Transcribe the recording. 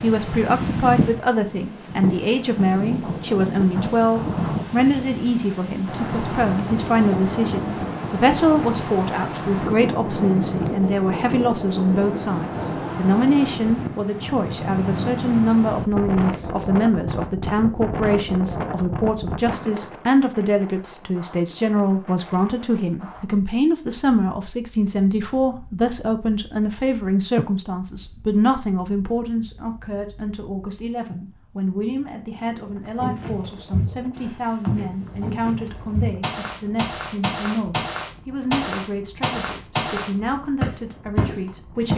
He was preoccupied with other things, and the age of Mary (she was only 12) rendered it easy for him to postpone his final decision. The battle was fought out with great obstinacy and there were heavy losses on both sides. The nomination, or the choice out of a certain number of nominees, of the members of the town corporations, of the courts of justice, and of the delegates to the States General, was granted to him. The campaign of the summer of 1674 thus opened under favouring circumstances, but nothing of importance occurred until August 11, when William at the head of an allied force of some 70,000 men encountered Condé at Seneffe in Hainault. He was never a great strategist, but he now conducted a retreat which